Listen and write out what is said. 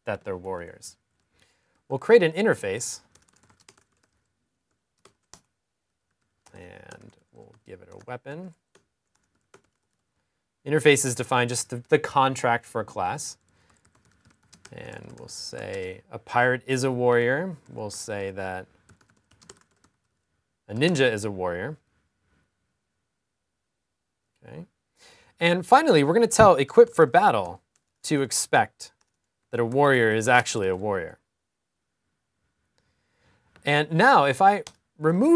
that they're warriors. We'll create an interface, and we'll give it a weapon. Interface is defined just the contract for a class. And we'll say a pirate is a warrior. We'll say that a ninja is a warrior. Okay. And finally, we're going to tell equip for battle to expect that a warrior is actually a warrior. And now, if I remove